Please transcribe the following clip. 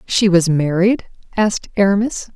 "She was married?" asked Aramis.